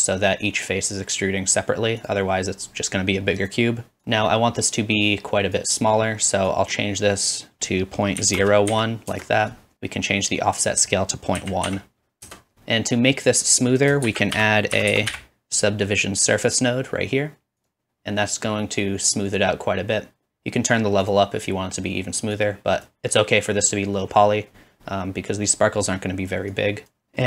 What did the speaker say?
so that each face is extruding separately. Otherwise, it's just going to be a bigger cube. Now I want this to be quite a bit smaller, so I'll change this to 0.01 like that. We can change the offset scale to 0.1. And to make this smoother, we can add a subdivision surface node right here, and that's going to smooth it out quite a bit. You can turn the level up if you want it to be even smoother, but it's okay for this to be low poly because these sparkles aren't going to be very big.